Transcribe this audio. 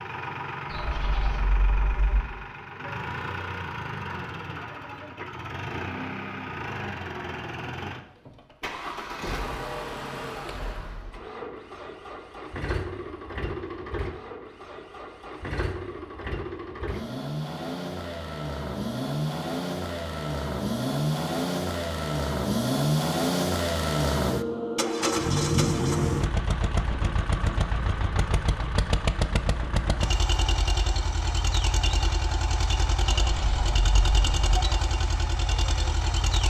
(no speech)